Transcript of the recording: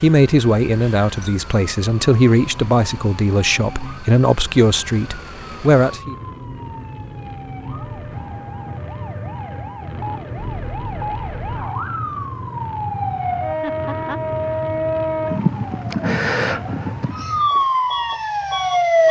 He made his way in and out of these places until he reached a bicycle dealer's shop in an obscure street, whereat he...